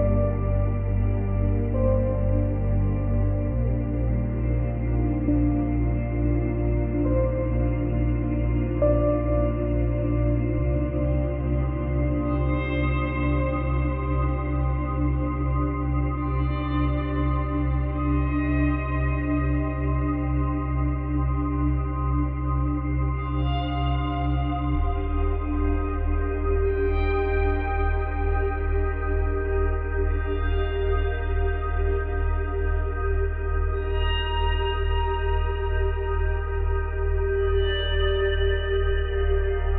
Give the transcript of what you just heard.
(no speech)